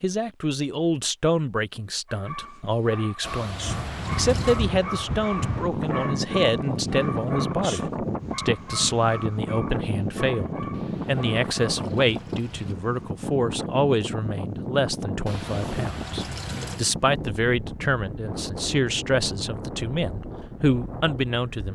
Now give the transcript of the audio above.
His act was the old stone-breaking stunt, already explained, except that he had the stones broken on his head instead of on his body. Stick to slide in the open hand failed, and the excess of weight due to the vertical force always remained less than 25 pounds, despite the very determined and sincere stresses of the two men, who, unbeknown to themselves,